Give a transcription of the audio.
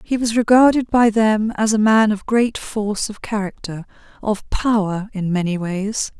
He was regarded by them as a man of great force of character, of power in many ways.